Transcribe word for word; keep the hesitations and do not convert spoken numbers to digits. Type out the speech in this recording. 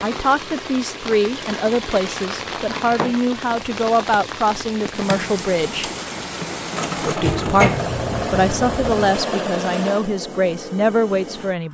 I talked at these three and other places, but hardly knew how to go about crossing the Commercial Bridge. It begs pardon, but I suffer the less because I know his Grace never waits for anybody.